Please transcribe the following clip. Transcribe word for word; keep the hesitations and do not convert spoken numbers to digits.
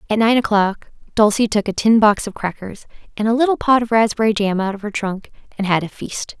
At nine o'clock, Dulcie took a tin box of crackers and a little pot of raspberry jam out of her trunk and had a feast.